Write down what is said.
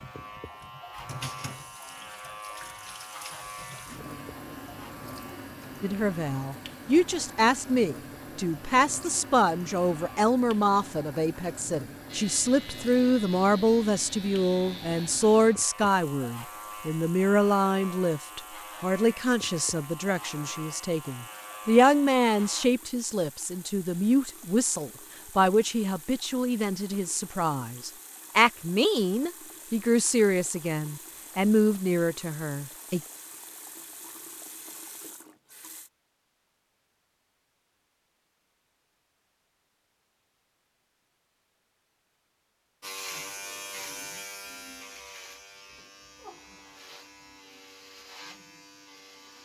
Herval, you just asked me to pass the sponge over Elmer Moffat of Apex City. She slipped through the marble vestibule and soared skyward in the mirror-lined lift, hardly conscious of the direction she was taking. The young man shaped his lips into the mute whistle by which he habitually vented his surprise. Act mean? He grew serious again and moved nearer to her.